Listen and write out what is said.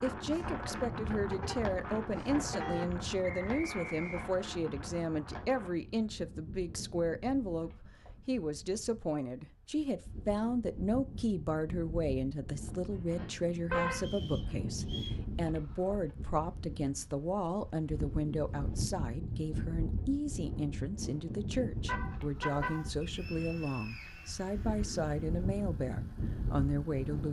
If Jake expected her to tear it open instantly and share the news with him before she had examined every inch of the big square envelope, he was disappointed. She had found that no key barred her way into this little red treasure house of a bookcase, and a board propped against the wall under the window outside gave her an easy entrance into the church. They were jogging sociably along, side by side in a mailbag, on their way to